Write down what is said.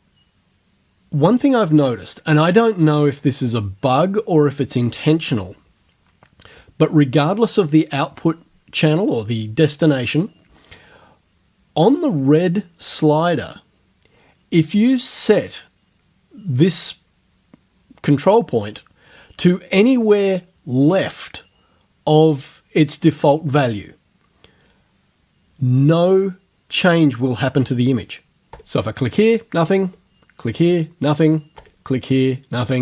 One thing I've noticed, and I don't know if this is a bug or if it's intentional, but regardless of the output channel or the destination, on the red slider, if you set this control point to anywhere left of its default value, no change will happen to the image. So if I click here, nothing, click here, nothing, click here, nothing.